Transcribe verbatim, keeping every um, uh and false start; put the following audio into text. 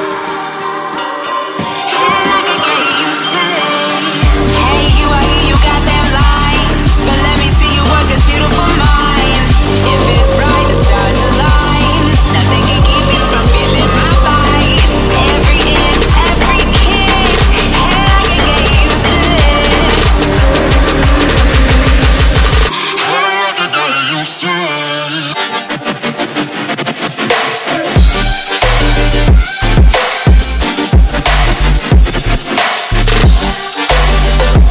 (no speech)